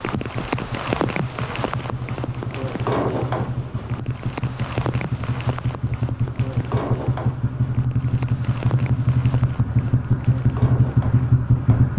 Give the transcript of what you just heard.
(no speech)